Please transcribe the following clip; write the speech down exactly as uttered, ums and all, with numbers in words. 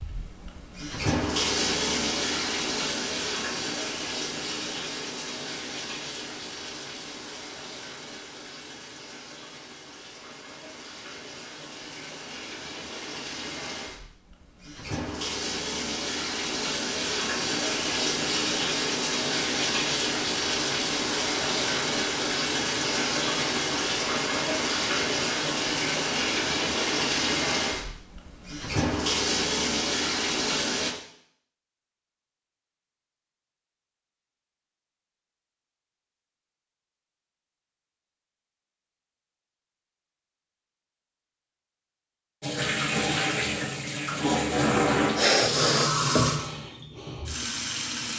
(no speech)